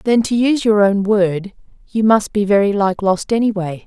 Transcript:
then to use your own word, you must be very like lost anyway.